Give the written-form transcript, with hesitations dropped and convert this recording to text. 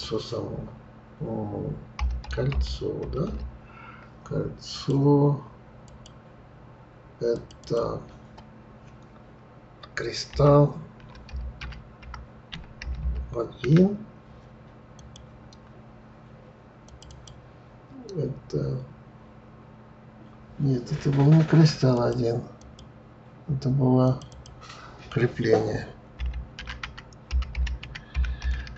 само кольцо, да? Кольцо это кристалл 1. Это нет, это был не кристалл 1. Это было крепление.